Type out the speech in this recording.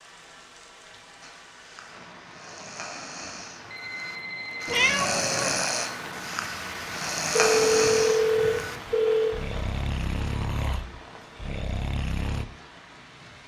(no speech)